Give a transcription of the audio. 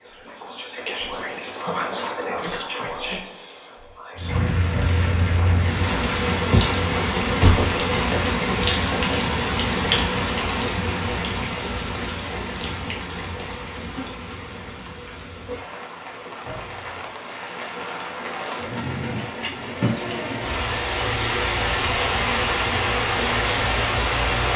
Just get worried. It's